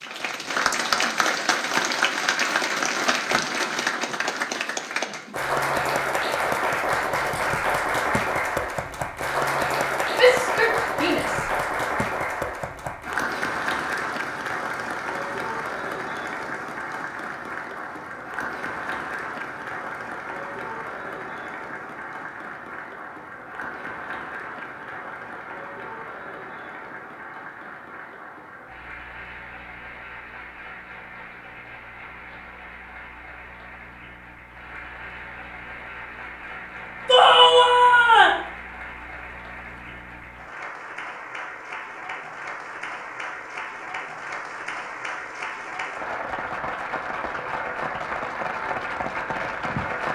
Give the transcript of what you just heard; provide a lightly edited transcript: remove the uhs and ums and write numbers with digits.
(no speech)